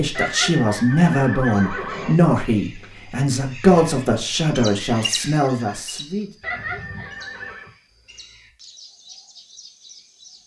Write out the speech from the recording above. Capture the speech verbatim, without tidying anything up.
that she was never born, nor he, and the gods of the shadow shall smell the sweet...